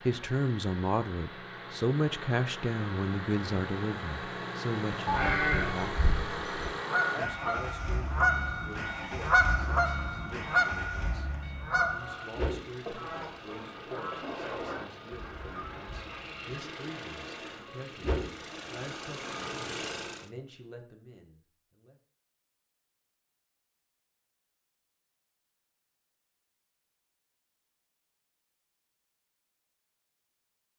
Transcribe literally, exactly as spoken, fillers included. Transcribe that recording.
His terms are moderate, so much cash down when the goods are delivered, so much immediately after. From Small Street Goes Forth Citizens Gift Fragrance, Miss Fragrance carefully glanced at the girls, and then she let them in and left.